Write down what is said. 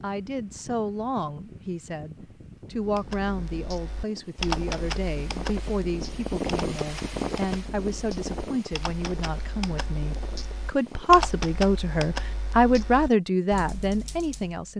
"I did so long," he said, "to walk round the old place with you the other day, before these people came there, and I was so disappointed when you would not come with me. Could possibly go to her. I would rather do that than anything else